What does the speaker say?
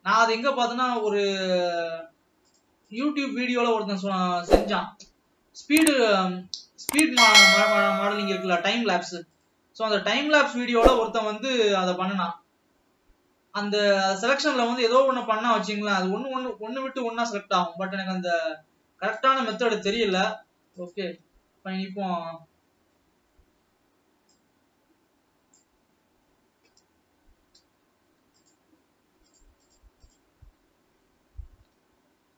நான் அது எங்க பார்த்தேன்னா ஒரு யூடியூப் வீடியோல ஒருத்தன் செஞ்சான். ஸ்பீட் மாடலிங் இருக்குல்ல, டைம் லேப்ஸ். ஸோ அந்த டைம் லேப்ஸ் வீடியோல ஒருத்தன் வந்து அதை பண்ணனான். அந்த செலெக்ஷன்ல வந்து ஏதோ ஒன்று பண்ணா வச்சிங்களேன், அது ஒன்று விட்டு ஒன்னா செலக்ட் ஆகும். பட் எனக்கு அந்த கரெக்டான மெத்தட் தெரியல. ஓகே இப்போ